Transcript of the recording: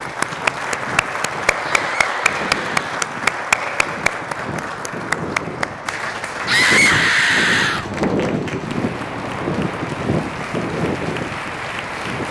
(no speech)